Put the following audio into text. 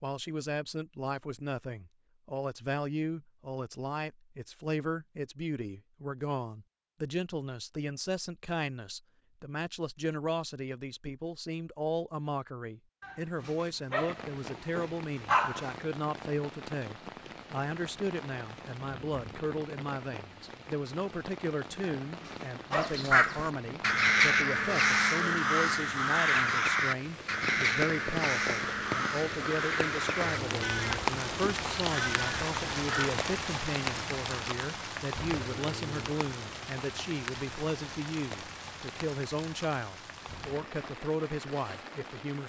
While she was absent, life was nothing. All its value, all its light, its flavor, its beauty, were gone. The gentleness, the incessant kindness, the matchless generosity of these people seemed all a mockery. In her voice and look there was a terrible meaning, which I could not fail to take. I understood it now, and my blood curdled in my veins. There was no particular tune, and nothing like harmony, but the effect of so many voices uniting in this strain was very powerful and altogether indescribable. When I first saw you, I thought that you would be a fit companion for her here, that you would lessen her gloom, and that she would be pleasant to you, to kill his own child, or cut the throat of his wife, if the humor